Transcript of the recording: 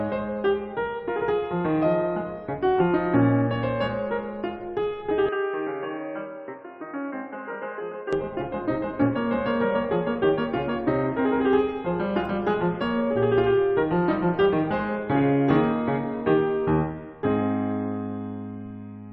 (no speech)